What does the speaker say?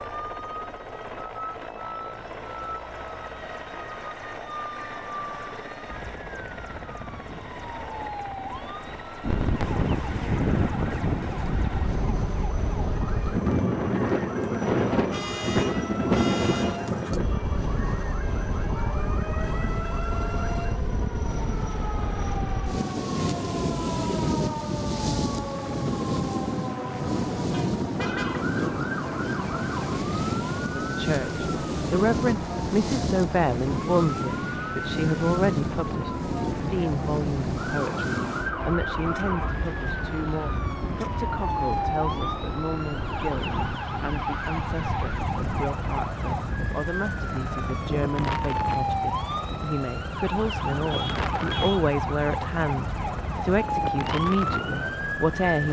The Reverend Mrs. Sobel informs him that she has already published 16 volumes of poetry and that she intends to publish 2 more. Dr. Cockle tells us that Norma Gill and the Ancestress of Cleopatra are the masterpieces of German fake prejudice he made, but also in all, he always were at hand to execute immediately whate'er he